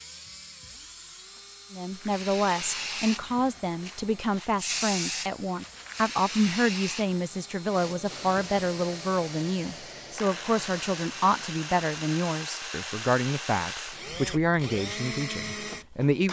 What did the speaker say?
them, nevertheless, and caused them to become fast friends at once. I've often heard you say Mrs. Travilla was a far better little girl than you, so of course our children ought to be better than yours. Regarding the facts which we are engaged in teaching, and the